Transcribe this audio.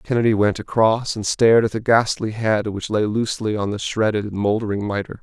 Kennedy went across and stared at the ghastly head which lay loosely on the shredded and moldering miter.